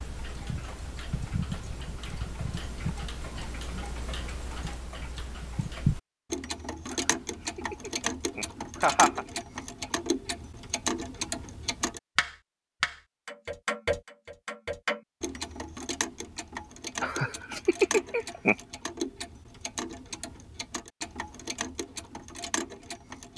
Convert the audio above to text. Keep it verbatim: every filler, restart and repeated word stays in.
(no speech)